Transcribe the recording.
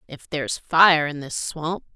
if there's fire in this swamp.